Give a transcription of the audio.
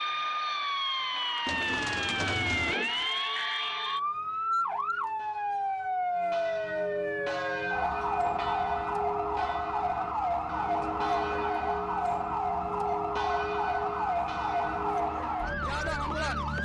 (no speech)